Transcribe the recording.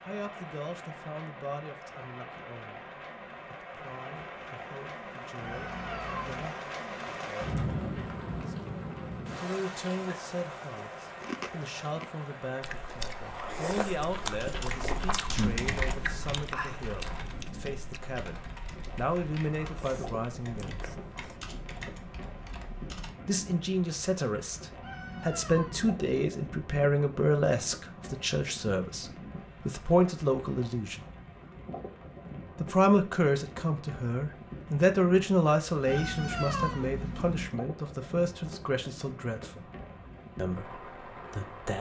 High up the gulch they found the body of its unlucky owner. But the pride, the hope, the joy, the luck, so they returned with sad hearts, and a shout from the banquet table. Along the outlet was a steep trail over the summit of the hill. It faced the cabin, now illuminated by the rising moon. This ingenious satirist had spent 2 days in preparing a burlesque of the church service, with pointed local allusion. The primal curse had come to her, and that original isolation which must have made the punishment of the first transgression so dreadful. Remember, the death.